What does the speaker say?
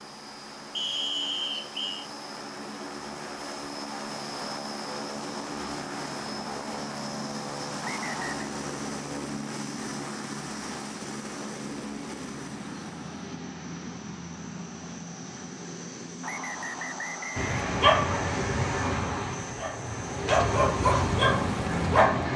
(no speech)